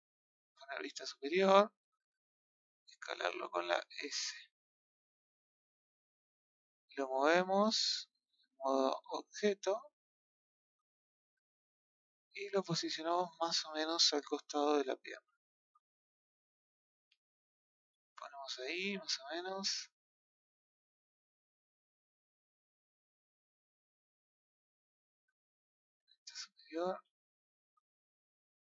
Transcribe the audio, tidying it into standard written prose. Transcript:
Poner vista superior. Escalarlo con la S. Lo movemos en modo objeto. Y lo posicionamos más o menos al costado de la pierna. Ponemos ahí más o menos. Vista superior.